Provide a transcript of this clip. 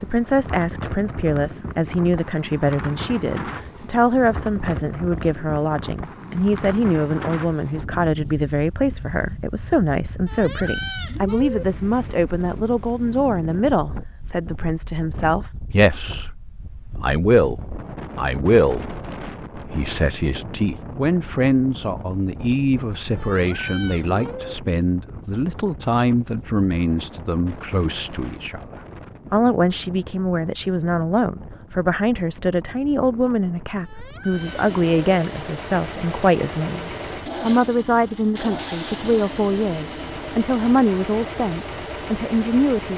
The princess asked Prince Peerless, as he knew the country better than she did, to tell her of some peasant who would give her a lodging, and he said he knew of an old woman whose cottage would be the very place for her, it was so nice and so pretty. "I believe that this must open that little golden door in the middle," said the prince to himself. "Yes, I will, he set his teeth. When friends are on the eve of separation, they like to spend the little time that remains to them close to each other. All at once she became aware that she was not alone, for behind her stood a tiny old woman in a cap, who was as ugly again as herself and quite as mean. Her mother resided in the country for 3 or 4 years, until her money was all spent, and her ingenuity